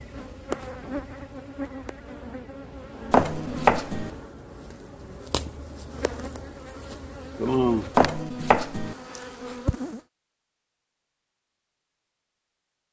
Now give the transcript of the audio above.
Come on.